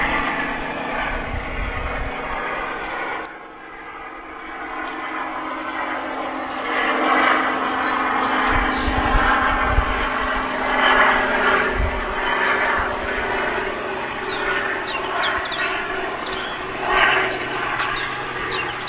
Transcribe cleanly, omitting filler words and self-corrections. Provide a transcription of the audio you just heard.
(no speech)